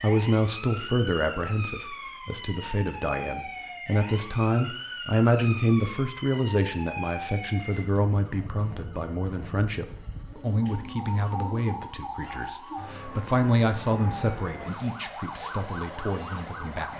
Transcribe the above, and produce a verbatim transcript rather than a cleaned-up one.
I was now still further apprehensive as to the fate of Diane, and at this time I imagine came the first realization that my affection for the girl might be prompted by more than friendship, only with keeping out of the way of the two creatures. But finally I saw them separate, and each creep stealthily toward one of the combatants.